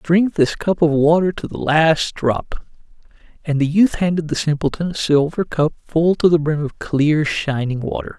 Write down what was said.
Drink this cup of water to the last drop." And the youth handed the simpleton a silver cup full to the brim of clear, shining water.